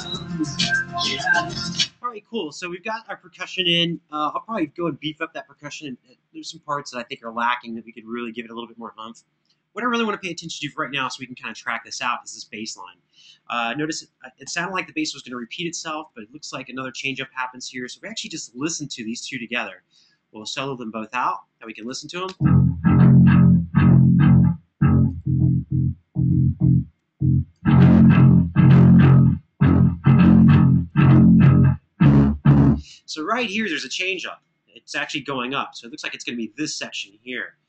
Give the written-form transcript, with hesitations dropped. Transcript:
All right, cool. So we've got our percussion in. I'll probably go and beef up that percussion. There's some parts that I think are lacking that we could really give it a little bit more oomph. What I really want to pay attention to right now so we can kind of track this out is this bass line. Notice it sounded like the bass was going to repeat itself, but it looks like another change-up happens here. So we actually just listen to these two together. We'll solo them both out, and we can listen to them. So right here, there's a change up. It's actually going up. So it looks like it's going to be this section here.